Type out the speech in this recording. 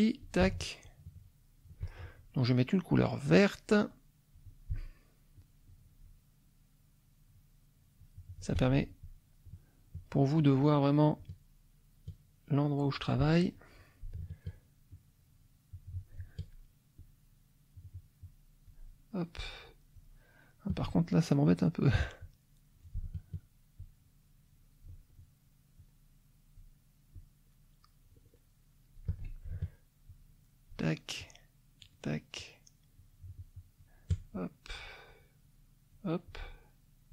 tac. Donc je vais mettre une couleur verte. Ça permet pour vous de voir vraiment l'endroit où je travaille. Hop. Par contre là ça m'embête un peu. Tac, tac, hop, hop,